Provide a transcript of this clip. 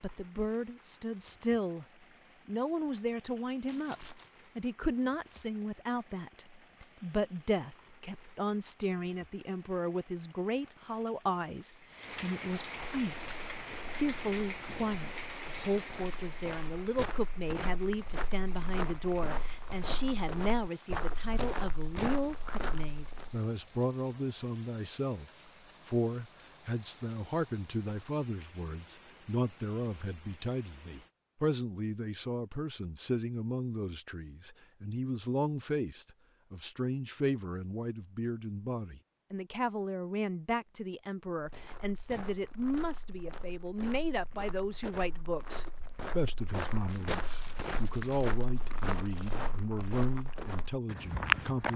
But the bird stood still. No one was there to wind him up, and he could not sing without that. But Death kept on staring at the Emperor with his great hollow eyes, and it was quiet, fearfully quiet. The whole court was there, and the little cookmaid had leave to stand behind the door, and she had now received the title of real cookmaid. Thou hast brought all this on thyself, for, hadst thou hearkened to thy father's words, naught thereof had betided thee. Presently they saw a person sitting among those trees, and he was long-faced, of strange favour and white of beard and body. And the cavalier ran back to the Emperor and said that it must be a fable made up by those who write books. Best of his Mamelukes, who could all write and read, and were learned, intelligent, accomplished